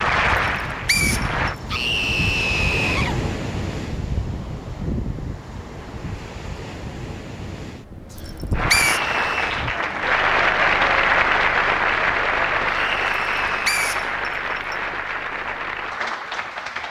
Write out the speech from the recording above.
(no speech)